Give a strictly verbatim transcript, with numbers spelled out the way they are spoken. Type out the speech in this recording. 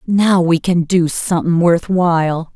Now we can do something worthwhile.